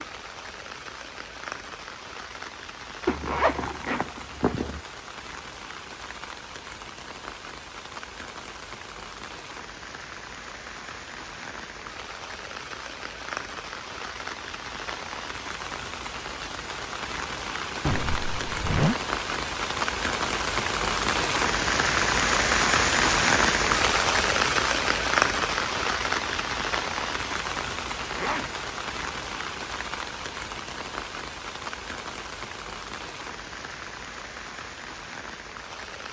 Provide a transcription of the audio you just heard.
(no speech)